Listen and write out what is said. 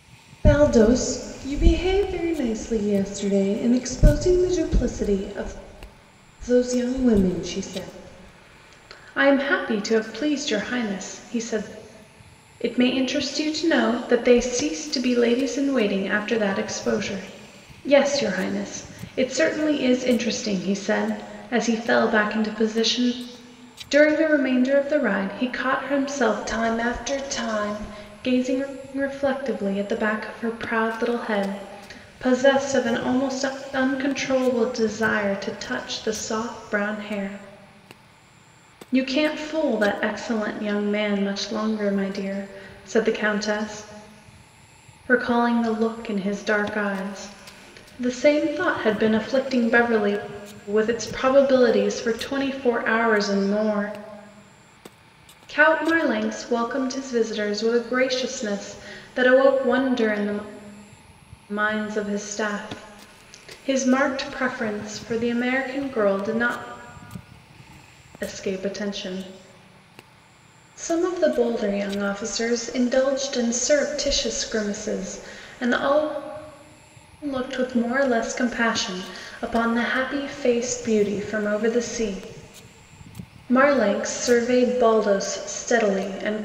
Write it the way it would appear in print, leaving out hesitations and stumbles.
Baldos, you behaved very nicely yesterday in exposing the duplicity of those young women, she said. I am happy to have pleased your highness, he said. It may interest you to know that they ceased to be ladies-in-waiting after that exposure. Yes, your highness, it certainly is interesting, he said, as he fell back into position. During the remainder of the ride, he caught himself time after time gazing reflectively at the back of her proud little head, possessed of an almost uncontrollable desire to touch the soft brown hair. You can't fool that excellent young man much longer, my dear, said the Countess, recalling the look in his dark eyes. The same thought had been afflicting Beverly with its probabilities for 24 hours and more. Count Marlanx welcomed his visitors with a graciousness that awoke wonder in the minds of his staff. His marked preference for the American girl did not escape attention. Some of the bolder young officers indulged in surreptitious grimaces, and all looked with more or less compassion upon the happy-faced beauty from over the sea. Marlanx surveyed Baldos steadily and